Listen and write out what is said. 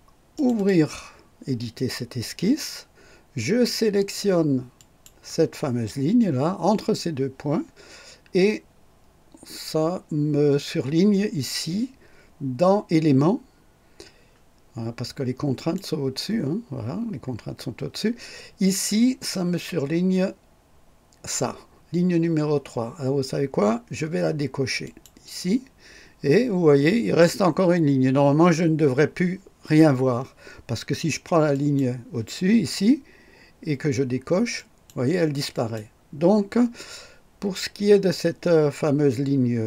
ouvrir, éditer cette esquisse. Je sélectionne cette fameuse ligne-là, entre ces deux points, et ça me surligne ici, dans éléments, voilà, parce que les contraintes sont au-dessus, hein, voilà, les contraintes sont au-dessus. Ici, ça me surligne ça, ligne numéro 3. Alors, vous savez quoi? Je vais la décocher ici, et vous voyez, il reste encore une ligne. Normalement, je ne devrais plus rien voir, parce que si je prends la ligne au-dessus, ici, et que je décoche, vous voyez, elle disparaît. Donc, pour ce qui est de cette fameuse ligne